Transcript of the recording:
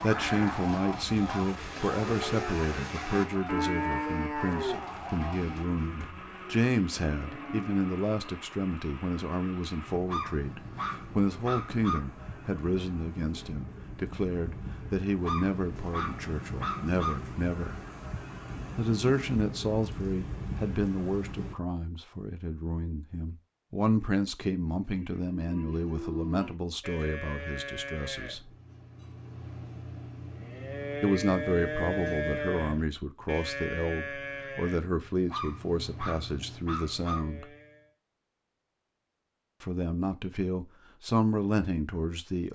That shameful night seemed to have forever separated the perjured deserter from the prince whom he had ruined. James had, even in the last extremity, when his army was in full retreat, when his whole kingdom had risen against him, declared that he would never pardon Churchill. Never, never. The desertion at Salisbury had been the worst of crimes, for it had ruined him. One prince came mumping to them annually with a lamentable story about his distresses. It was not very probable that her armies would cross the Elbe, or that her fleets would force a passage through the Sound. For them not to feel some relenting towards the